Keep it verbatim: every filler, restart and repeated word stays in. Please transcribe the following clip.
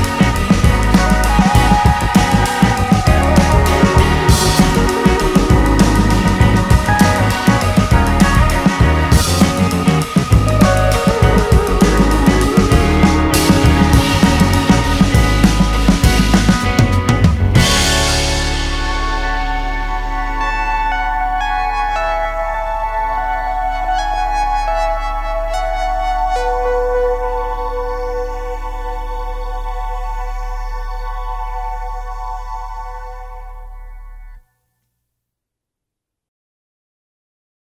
(no speech)